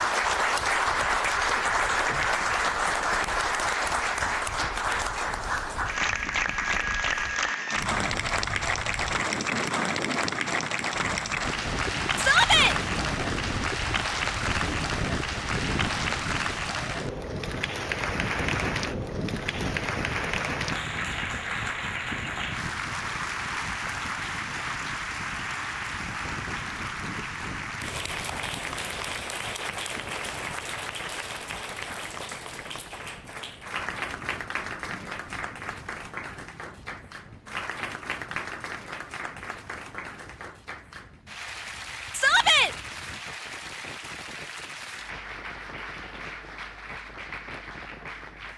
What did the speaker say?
(no speech)